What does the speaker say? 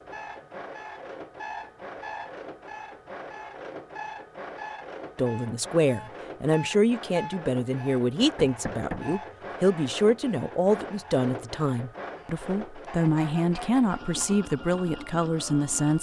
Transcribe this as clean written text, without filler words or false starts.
Dolan the Square, and I'm sure you can't do better than hear what he thinks about you. He'll be sure to know all that was done at the time. Beautiful, though my hand cannot perceive the brilliant colors in the sense